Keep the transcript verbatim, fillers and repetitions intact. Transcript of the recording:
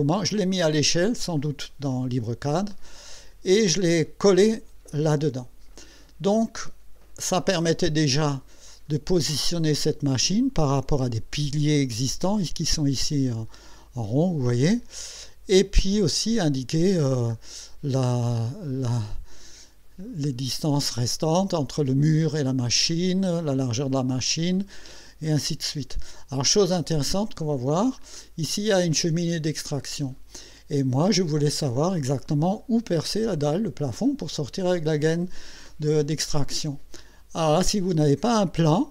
Je l'ai mis à l'échelle, sans doute dans LibreCAD, et je l'ai collé là-dedans. Donc, ça permettait déjà de positionner cette machine par rapport à des piliers existants qui sont ici en, en rond, vous voyez, et puis aussi indiquer euh, la, la, les distances restantes entre le mur et la machine, la largeur de la machine, et ainsi de suite. Alors, chose intéressante qu'on va voir, ici il y a une cheminée d'extraction. Et moi, je voulais savoir exactement où percer la dalle, le plafond, pour sortir avec la gaine d'extraction. De, Alors là, si vous n'avez pas un plan,